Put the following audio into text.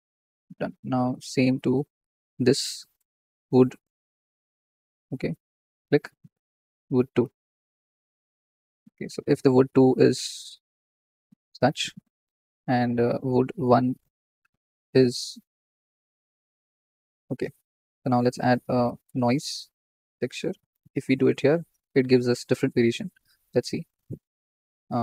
Done. Now same to this wood. Okay, click wood 2. Okay, so if the wood 2 is such and wood 1 is okay, so now let's add a noise texture. If we do it here, it gives us different variation. Let's see.